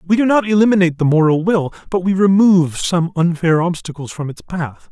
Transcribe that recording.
We do not eliminate the moral will, but we remove some unfair obstacles from its path.